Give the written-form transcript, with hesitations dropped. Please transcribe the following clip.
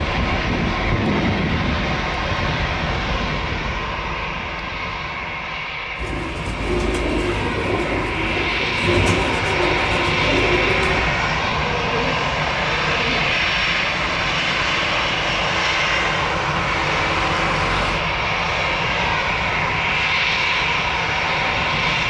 (no speech)